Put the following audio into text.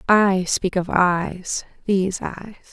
I speak of eyes, these eyes.